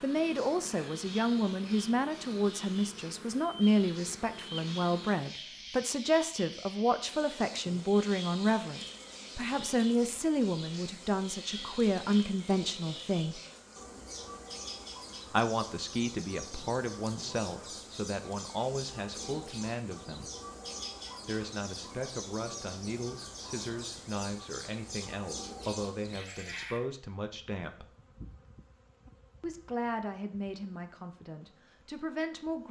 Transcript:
The maid also was a young woman whose manner towards her mistress was not merely respectful and well-bred, but suggestive of watchful affection bordering on reverence. Perhaps only a silly woman would have done such a queer, unconventional thing. I want the ski to be a part of oneself, so that one always has full command of them. There is not a speck of rust on needles, scissors, knives, or anything else, although they have been exposed to much damp. I was glad I had made him my confidant, to prevent more